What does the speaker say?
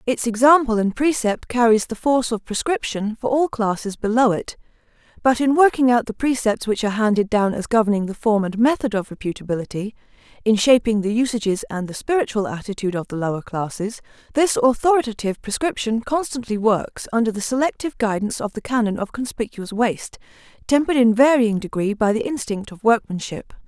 Its example and precept carries the force of prescription for all classes below it, but in working out the precepts which are handed down as governing the form and method of reputability, in shaping the usages and the spiritual attitude of the lower classes, this authoritative prescription constantly works under the selective guidance of the canon of conspicuous waste, tempered in varying degree by the instinct of workmanship.